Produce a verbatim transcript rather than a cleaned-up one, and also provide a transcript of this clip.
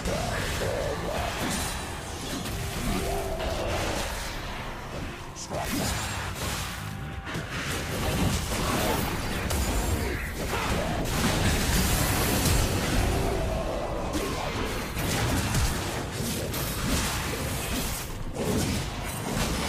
(no speech)